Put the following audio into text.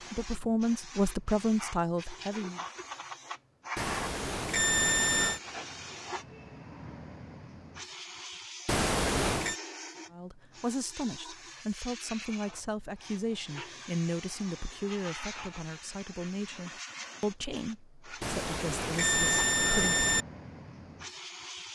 The performance was the prevalent style of heavy. Was astonished and felt something like self-accusation in noticing the peculiar effect upon her excitable nature. "Old chain," said the guest Elizabeth, putting